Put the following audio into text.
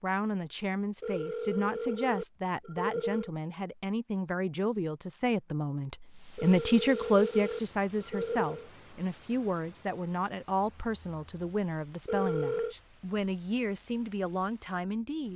frown on the chairman's face did not suggest that that gentleman had anything very jovial to say at the moment, and the teacher closed the exercises herself in a few words that were not at all personal to the winner of the spelling match. When a year seemed to be a long time indeed.